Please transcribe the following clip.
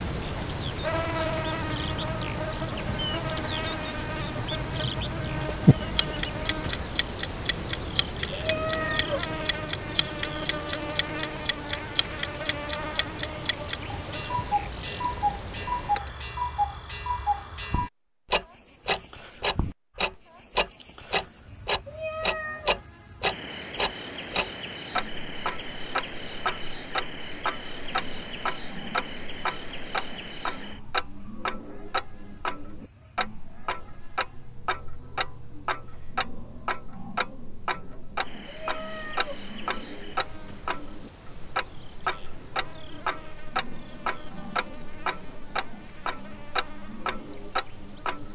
(no speech)